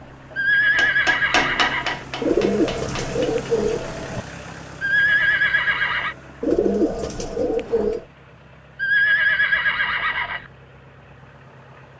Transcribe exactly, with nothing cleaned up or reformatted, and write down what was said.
(no speech)